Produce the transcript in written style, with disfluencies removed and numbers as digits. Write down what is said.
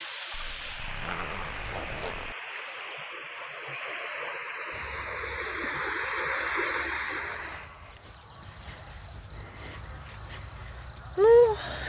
(no speech)